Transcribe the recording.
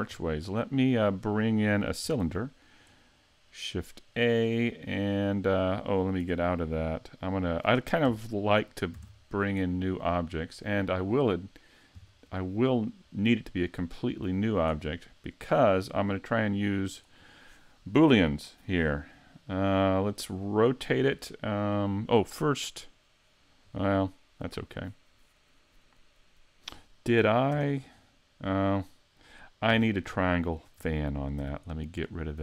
archways. Let me bring in a cylinder. Shift A, and let me get out of that. I'd kind of like to bring in new objects, and I will need it to be a completely new object because I'm going to try and use booleans here. Let's rotate it. First, well, that's okay. Did I need a triangle fan on that. Let me get rid of